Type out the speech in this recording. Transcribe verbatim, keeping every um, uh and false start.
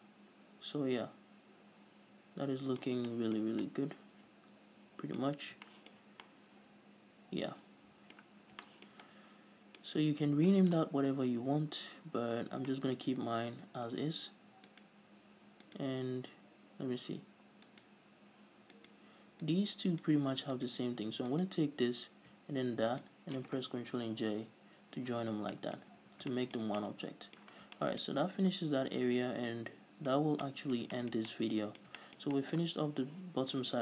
So yeah, that is looking really really good, pretty much. Yeah, so you can rename that whatever you want, but I'm just gonna keep mine as is. And let me see, these two pretty much have the same thing, so I'm gonna take this and then that and then press Control and J to join them like that to make them one object. Alright, so that finishes that area, and that will actually end this video. So we finished off the bottom side